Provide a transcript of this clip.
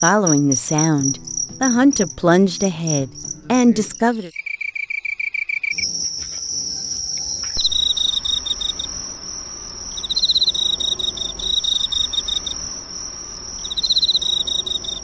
Following the sound, the hunter plunged ahead and discovered